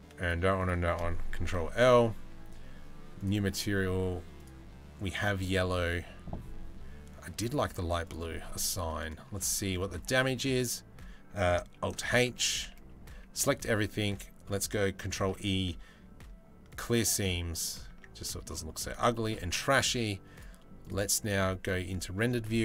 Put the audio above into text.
And that one and that one. Control L. New material. We have yellow. I did like the light blue. Assign. Let's see what the damage is. Alt H. Select everything. Let's go Control E. Clear seams. Just so it doesn't look so ugly and trashy. Let's now go into rendered view.